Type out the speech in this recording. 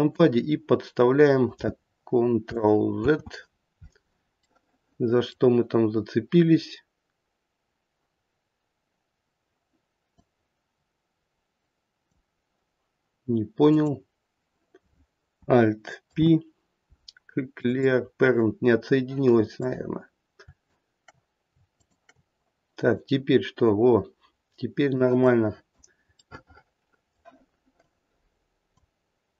и подставляем так Ctrl-Z, за что мы там зацепились. Не понял. Alt-P. Clear Parent не отсоединилось, наверное. Так, теперь что? Во, теперь нормально.